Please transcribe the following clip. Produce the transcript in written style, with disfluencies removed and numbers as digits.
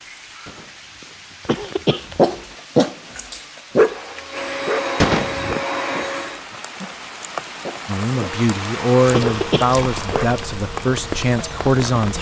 Beauty, or in the boundless depths of the first chance courtesan's